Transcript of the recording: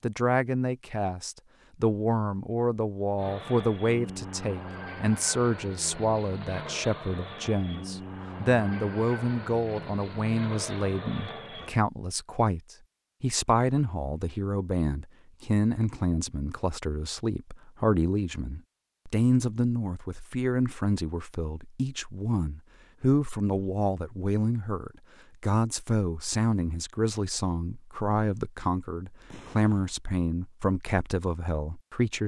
the dragon they cast, the worm o'er the wall for the wave to take, and surges swallowed that shepherd of gems. Then the woven gold on a wain was laden, countless quite. He spied in hall the hero band, kin and clansmen clustered asleep, hardy liegemen. Danes of the north with fear and frenzy were filled, each one, who from the wall that wailing heard, God's foe sounding his grisly song, cry of the conquered, clamorous pain from captive of hell, creatures